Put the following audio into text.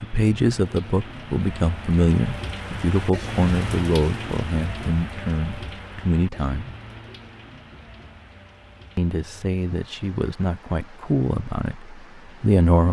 The pages of the book will become familiar. The beautiful corner of the road will have been turned too many times. To say that she was not quite cool about it, Leonora